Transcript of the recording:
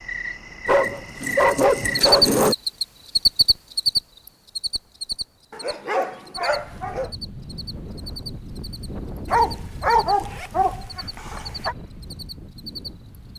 (no speech)